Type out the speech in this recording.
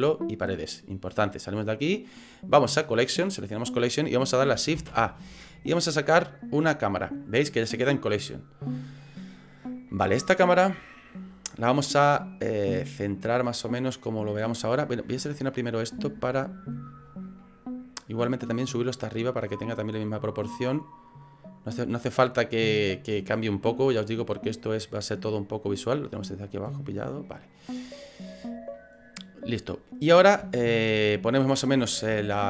y paredes. Importante, salimos de aquí, vamos a Collection, seleccionamos Collection y vamos a darle a Shift A. Y vamos a sacar una cámara, veis que ya se queda en Collection. Vale, esta cámara la vamos a centrar más o menos como lo veamos ahora. Bueno, voy a seleccionar primero esto para igualmente también subirlo hasta arriba para que tenga también la misma proporción. No hace falta que cambie un poco, ya os digo, porque esto va a ser todo un poco visual. Lo tenemos desde aquí abajo pillado, vale. Listo. Y ahora ponemos más o menos la